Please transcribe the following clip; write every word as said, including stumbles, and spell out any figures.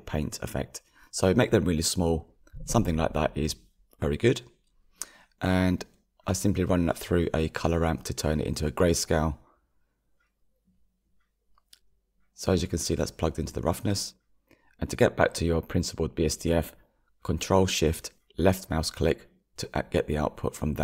paint effect. So make them really small. Something like that is very good. And I simply run that through a color ramp to turn it into a grayscale. So as you can see, that's plugged into the roughness. And to get back to your principled B S D F, Control Shift left mouse click to get the output from that.